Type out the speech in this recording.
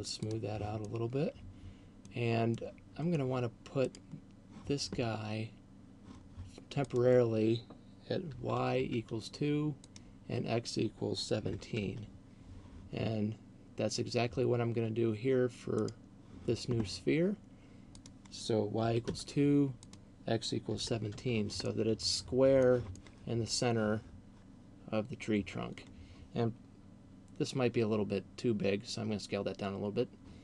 Smooth that out a little bit, and I'm going to want to put this guy temporarily at y equals 2 and x equals 17, and that's exactly what I'm going to do here for this new sphere. So y equals 2, x equals 17, so that it's square in the center of the tree trunk. And this might be a little bit too big, so I'm going to scale that down a little bit.